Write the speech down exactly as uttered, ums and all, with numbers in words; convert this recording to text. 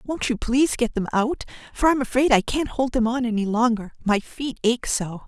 Won't you please get them out? For I'm afraid I can't hold them on any longer. My feet ache so."